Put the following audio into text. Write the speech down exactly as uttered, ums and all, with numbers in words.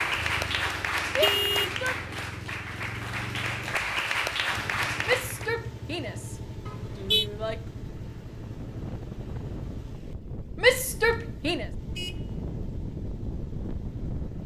Mister Penis. Do you like Mister Penis?